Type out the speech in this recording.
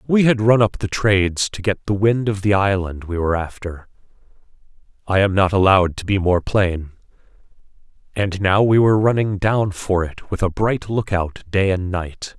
We had run up the trades to get the wind of the island we were after. I am not allowed to be more plain. And now we were running down for it with a bright lookout day and night.